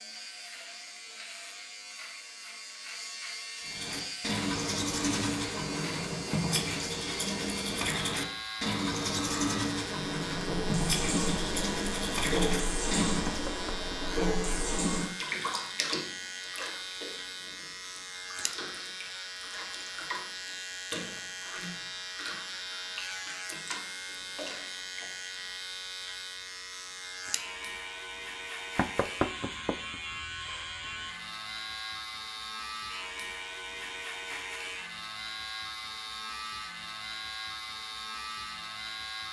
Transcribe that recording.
(no speech)